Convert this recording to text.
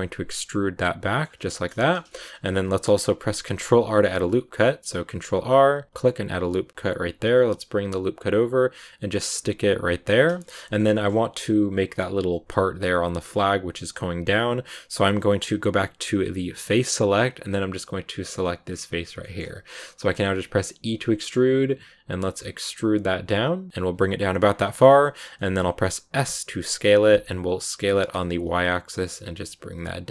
going to extrude that back just like that. And then let's also press Control R to add a loop cut. So Control R, click and add a loop cut right there. Let's bring the loop cut over and just stick it right there. And then I want to make that little part there on the flag, which is going down. So I'm going to go back to the face select, and then I'm just going to select this face right here. So I can now just press E to extrude, and let's extrude that down, and we'll bring it down about that far, and then I'll press S to scale it, and we'll scale it on the Y-axis and just bring that down.